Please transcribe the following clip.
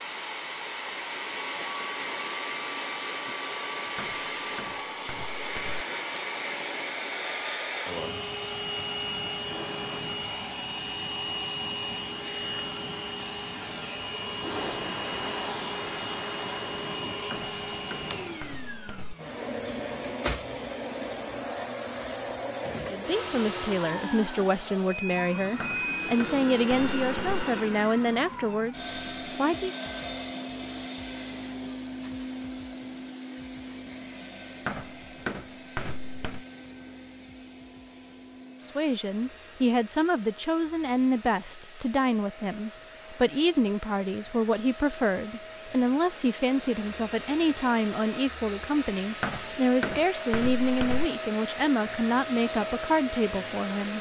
For Miss Taylor, if Mr. Weston were to marry her, and saying it again to yourself every now and then afterwards. Why do you... Persuasion, he had some of the chosen and the best to dine with him, but evening parties were what he preferred, and unless he fancied himself at any time unequal to company, there was scarcely an evening in the week in which Emma could not make up a card table for him.